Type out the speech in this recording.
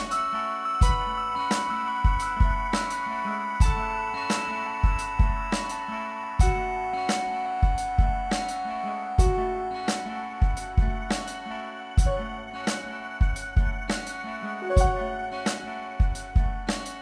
(no speech)